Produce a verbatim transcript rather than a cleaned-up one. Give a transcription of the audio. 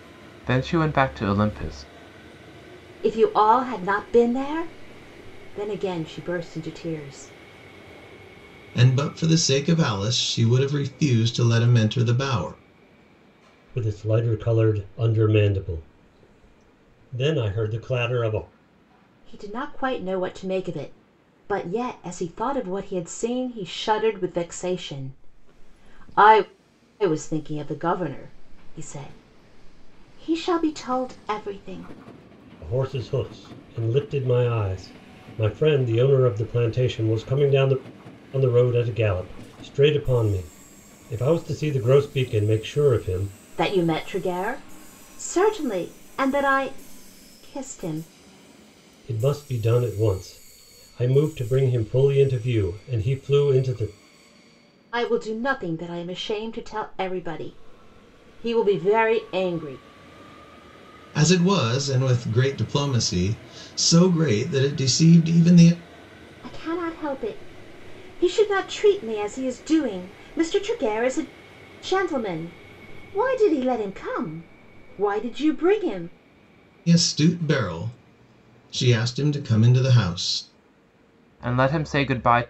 Then she went back to Olympus. If you all had not been there? Then again she burst into tears. And but for the sake of Alice, she would have refused to let him enter the bower, with its lighter-colored under mandible. Then I heard the clatter of a... He did not quite know what to make of it, but yet, as he thought of what he had seen, he shuddered with vexation. I, I was thinking of the governor, he said. He shall be told everything. A horse's hoofs, and lifted my eyes. My friend, the owner of the plantation, was coming down the, on the road at a gallop, straight upon me. If I was to see the grosbeak and make sure of him... That you met Tregear? Certainly, and that I kissed him. It must be done at once. I moved to bring him fully into view, and he flew into the... I will do nothing that I am ashamed to tell everybody. He will be very angry. As it was, and with great diplomacy, so great that it deceived even the... I cannot help it. He should not treat me as he is doing. Mister Tregear is a gentleman. Why did he let him come? Why did you bring him? The astute Beryl. She asked him to come into the house. And let him say goodbye